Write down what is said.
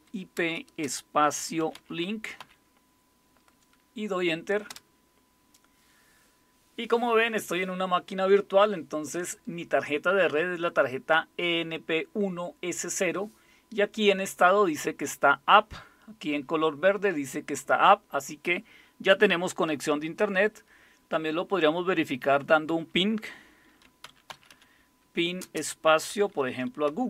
IP espacio link y doy enter. Y como ven, estoy en una máquina virtual, entonces mi tarjeta de red es la tarjeta ENP1S0 y aquí en estado dice que está up, aquí en color verde dice que está up, así que ya tenemos conexión de internet. También lo podríamos verificar dando un ping espacio, por ejemplo, a Google.